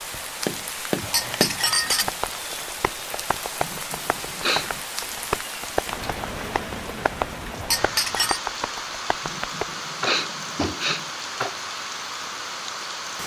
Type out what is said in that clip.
(no speech)